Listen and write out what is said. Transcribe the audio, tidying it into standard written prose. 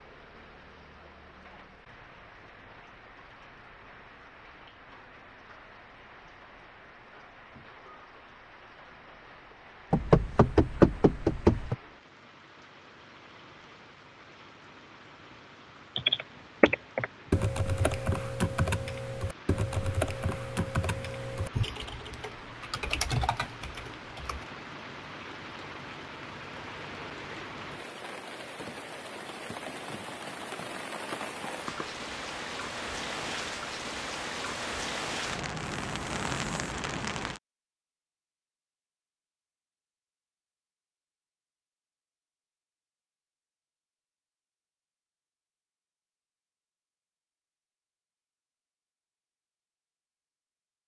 (no speech)